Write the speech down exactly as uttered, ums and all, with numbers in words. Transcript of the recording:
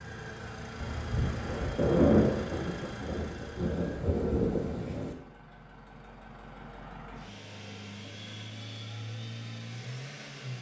(no speech)